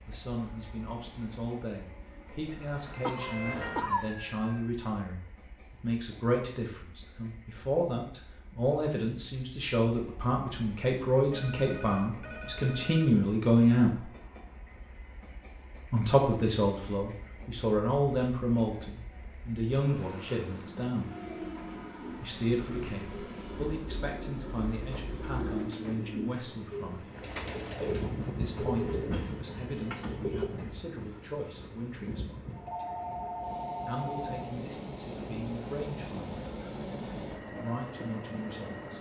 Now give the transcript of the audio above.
The sun has been obstinate all day, peeping out occasionally and then shyly retiring. It makes a great difference, and before that, all evidence seems to show that the part between Cape Royds and Cape Barne is continually going out. On top of this odd floe, we saw an old emperor molting and a young one shipments down. We steered for the Cape, fully expecting to find the edge of the pack ice ranging westward from it. At this point, it was evident that we had a considerable choice of wintering spot. Amble taking distances being of range finder, right to noting results.